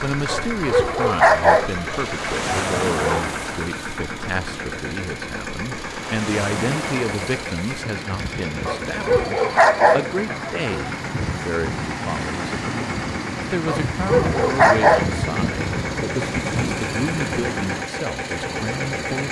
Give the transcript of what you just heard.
When a mysterious crime has been perpetrated or a great catastrophe has happened, and the identity of the victims has not been established, a great day invariably follows. If there was a crowd of outrage inside, it was because the gloomy building itself was crammed full of